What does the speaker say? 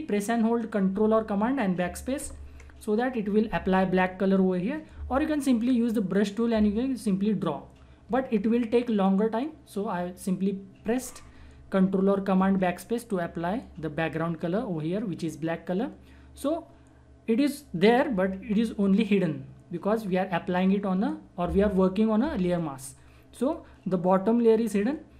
press and hold Control or Command and backspace so that it will apply black color over here, or you can simply use the brush tool and you can simply draw, but it will take longer time. So I simply pressed Control or Command backspace to apply the background color over here, which is black color. So it is there, but it is only hidden because we are applying it on we are working on a layer mask. So the bottom layer is hidden